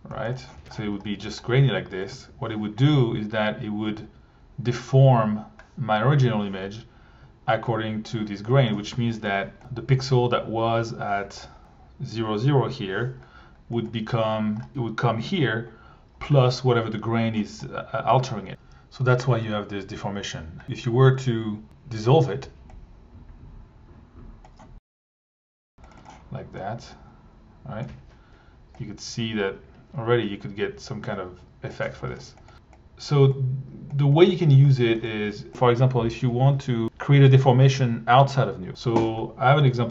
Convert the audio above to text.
right? So it would be just grainy like this. What it would do is that it would deform my original image according to this grain, which means that the pixel that was at 0, 0 here would come here plus whatever the grain is altering it. So that's why you have this deformation. If you were to dissolve it like that, right, you could see that already you could get some kind of effect for this. So the way you can use it is, for example, if you want to create a deformation outside of Nuke. So I have an example